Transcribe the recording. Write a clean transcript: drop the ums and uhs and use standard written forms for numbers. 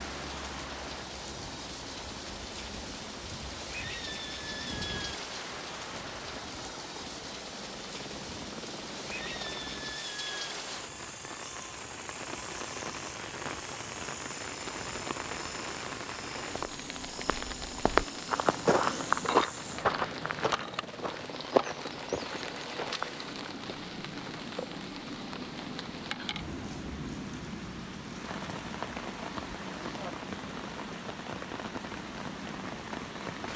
(no speech)